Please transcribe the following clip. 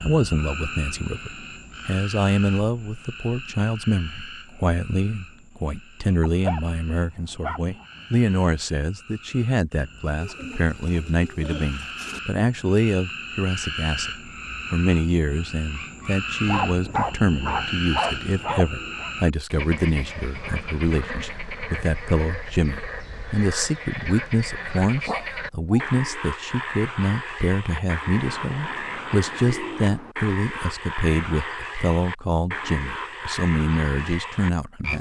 I was in love with Nancy River, as I am in love with the poor child's memory. Quietly and quite tenderly in my American sort of way, Leonora says that she had that flask, apparently of nitrate of amine, but actually of prussic acid, for many years, and that she was determined to use it if ever. I discovered the nature of her relationship with that fellow Jimmy, and the secret weakness of Florence, a weakness that she could not bear to have me discover, was just that early escapade with the fellow called Jimmy. So many marriages turn out unhappy.